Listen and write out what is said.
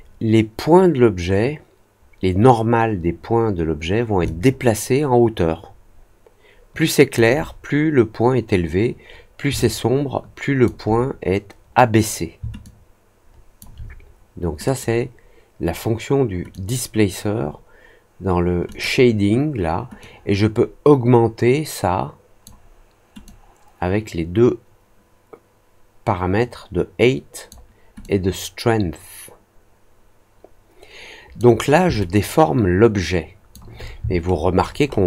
les points de l'objet, les normales des points de l'objet vont être déplacés en hauteur. Plus c'est clair, plus le point est élevé, plus c'est sombre, plus le point est abaissé. Donc ça c'est la fonction du displacer dans le shading là, et je peux augmenter ça avec les deux paramètres de height et de strength. Donc là je déforme l'objet, et vous remarquez qu'on